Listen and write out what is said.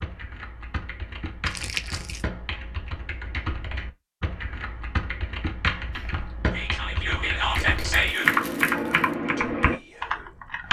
(no speech)